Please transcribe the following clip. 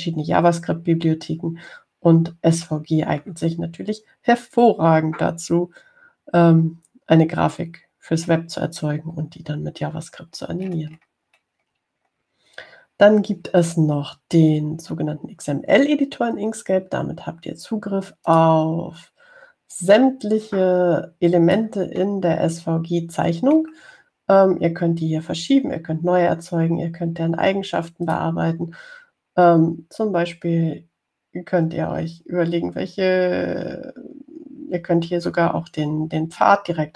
verschiedene JavaScript-Bibliotheken und SVG eignet sich natürlich hervorragend dazu, eine Grafik fürs Web zu erzeugen und die dann mit JavaScript zu animieren. Dann gibt es noch den sogenannten XML-Editor in Inkscape. Damit habt ihr Zugriff auf sämtliche Elemente in der SVG-Zeichnung. Ihr könnt die hier verschieben, ihr könnt neue erzeugen, ihr könnt deren Eigenschaften bearbeiten. Zum Beispiel könnt ihr euch überlegen, ihr könnt hier sogar auch den Pfad direkt